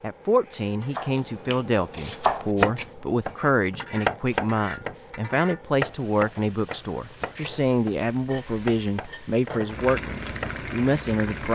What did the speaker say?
At 14 he came to Philadelphia, poor, but with courage and a quick mind, and found a place to work in a bookstore. After seeing the admirable provision made for his workmen, we must enter the